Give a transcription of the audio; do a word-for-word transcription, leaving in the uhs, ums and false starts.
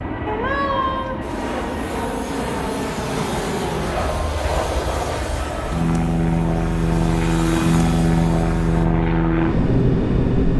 (no speech)